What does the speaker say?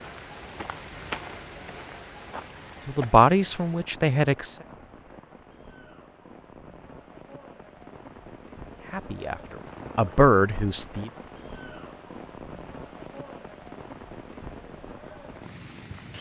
till the bodies from which they had accepted happy after. A bird whose thief